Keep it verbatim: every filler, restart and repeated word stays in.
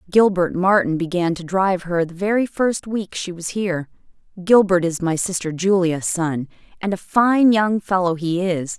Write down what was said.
Gilbert Martin began to drive her the very first week she was here. Gilbert is my sister Julia's son, and a fine young fellow he is.